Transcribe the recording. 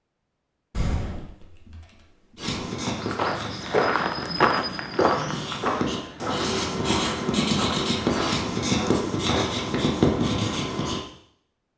(no speech)